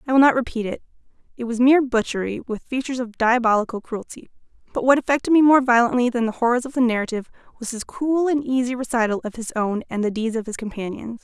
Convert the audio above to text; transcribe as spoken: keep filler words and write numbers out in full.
I will not repeat it. It was mere butchery with features of diabolical cruelty. But what affected me more violently than the horrors of the narrative was his cool and easy recital of his own and the deeds of his companions.